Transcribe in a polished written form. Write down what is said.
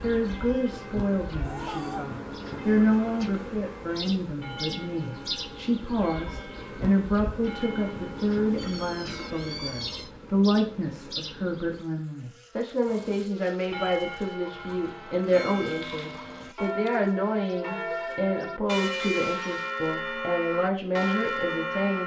They're as good as spoiled now, she thought. They're no longer fit for anybody but me. She paused, and abruptly took up the third and last photograph, the likeness of Herbert Remley. Such limitations are made by the privileged few in their own interest, but they are annoying and opposed to the interest of a large measure is attained.